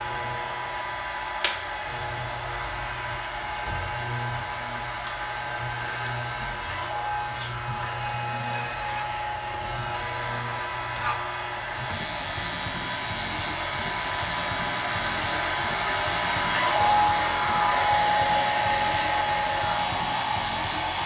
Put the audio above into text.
(no speech)